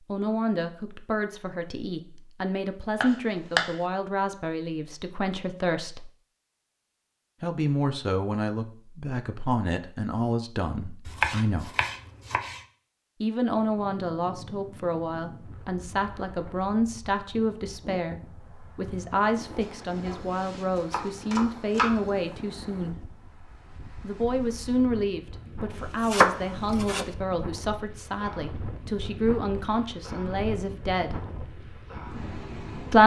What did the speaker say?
Onawandah cooked birds for her to eat and made a pleasant drink of the wild raspberry leaves to quench her thirst. I'll be more so when I look back upon it and all is done, I know. Even Onawandah lost hope for a while and sat like a bronze statue of despair, with his eyes fixed on his wild rose, who seemed fading away too soon. The boy was soon relieved, but for hours they hung over the girl, who suffered sadly till she grew unconscious and lay as if dead.